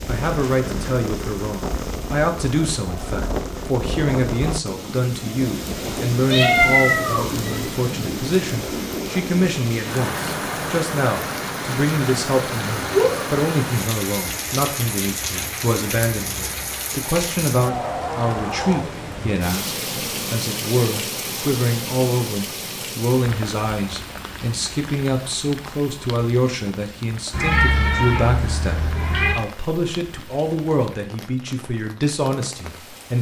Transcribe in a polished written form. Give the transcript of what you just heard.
I have a right to tell you if you're wrong. I ought to do so, in fact, for hearing of the insult done to you and learning all about your unfortunate position. She commissioned me at once, just now, to bring you this help from her, but only from her alone, not from Dimitri, who has abandoned her. The question about our retreat, he had asked, as it were, quivering all over, rolling his eyes, and skipping up so close to Alyosha that he instinctively drew back a step. I'll publish it to all the world that he beat you for your dishonesty,